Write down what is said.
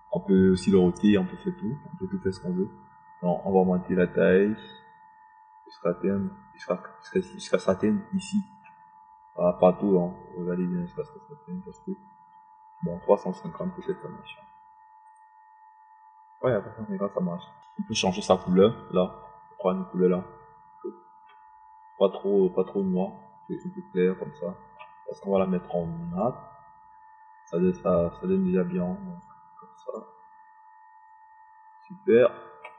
On peut aussi le router, on peut faire tout faire ce qu'on veut. Donc, on va augmenter la taille jusqu'à certaine ici. Pas tout, hein. Vous allez bien jusqu'à certaine parce que bon, 350 peut-être ça marche. Ouais, à 350 ça marche. On peut changer sa couleur là. On prend une couleur là. Pas trop noir, c'est un peu clair comme ça. Parce qu'on va la mettre en mat. Ça donne déjà bien, donc, comme ça. Super.